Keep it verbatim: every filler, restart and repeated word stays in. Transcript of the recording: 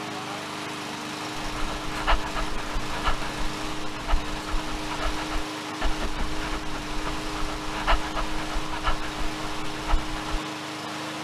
(no speech)